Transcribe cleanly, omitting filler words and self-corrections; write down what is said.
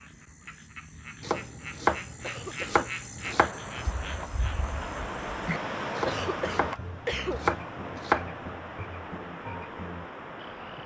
(no speech)